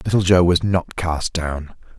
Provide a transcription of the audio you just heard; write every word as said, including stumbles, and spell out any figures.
Little Joe was not cast down.